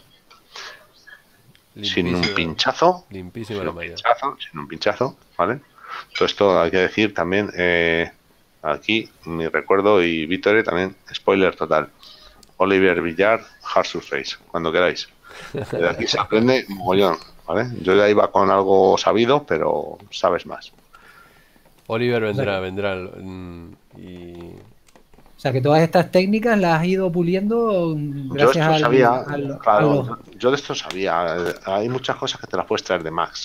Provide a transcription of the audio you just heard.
Sin un pinchazo. Limpísima la malla. Sin un pinchazo, ¿vale? Todo esto hay que decir también, aquí mi recuerdo y Victoria también, spoiler total. Oliver Villar, Hard Surface, cuando queráis. De aquí se aprende mogollón, ¿vale? Yo ya iba con algo sabido, pero sabes más. Oliver vendrá. O sea, que todas estas técnicas las has ido puliendo gracias yo de esto sabía. Hay muchas cosas que te las puedes traer de Max.